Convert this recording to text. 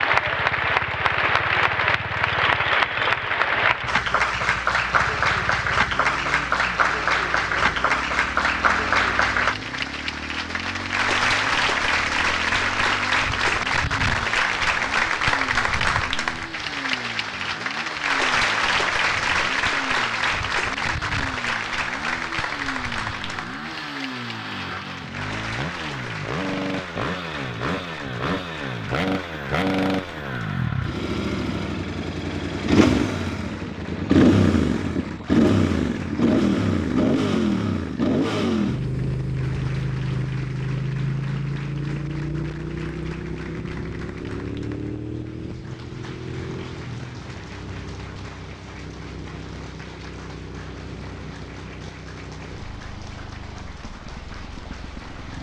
(no speech)